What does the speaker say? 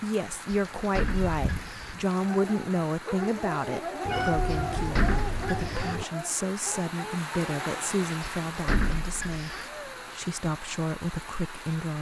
Yes, you're quite right. John wouldn't know a thing about it, broke in Kia, with a passion so sudden and bitter that Susan fell back in dismay. She stopped short with a quick indrawing